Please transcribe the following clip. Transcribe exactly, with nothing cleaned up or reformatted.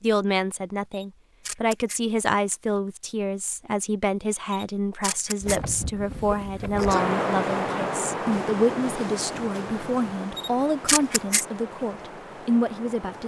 The old man said nothing, but I could see his eyes fill with tears as he bent his head and pressed his lips to her forehead in a long, loving kiss. The witness had destroyed beforehand all the confidence of the court in what he was about to